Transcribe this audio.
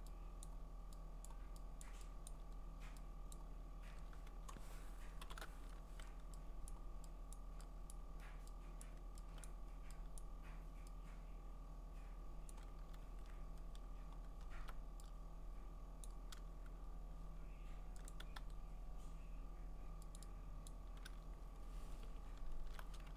(no speech)